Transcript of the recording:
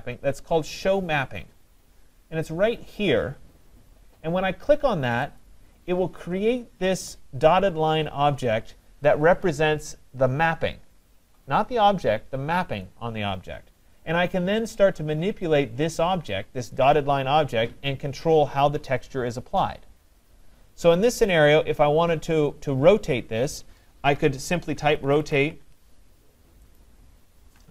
that's called Show Mapping. And it's right here. And when I click on that, it will create this dotted line object that represents the mapping. Not the object, the mapping on the object. And I can then start to manipulate this object, this dotted line object, and control how the texture is applied. So in this scenario, if I wanted to rotate this, I could simply type rotate.